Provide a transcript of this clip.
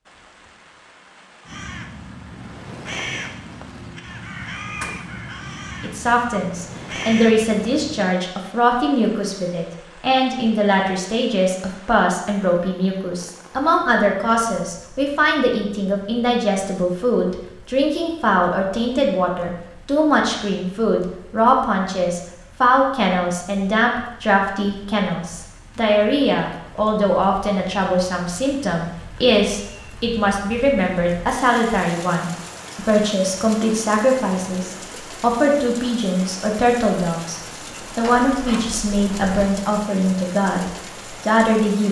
It softens, and there is a discharge of rotting mucus with it, and in the latter stages of pus and ropey mucus. Among other causes, we find the eating of indigestible food, drinking foul or tainted water, too much green food, raw punches, foul kennels, and damp, drafty kennels. Diarrhea, although often a troublesome symptom, is, it must be remembered, a salutary one. Birch's complete sacrifices offered 2 pigeons or turtle doves, the one of which is made a burnt offering to God, the other they give